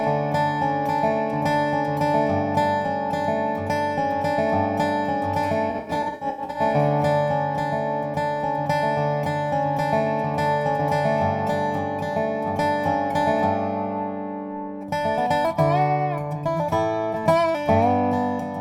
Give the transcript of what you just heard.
(no speech)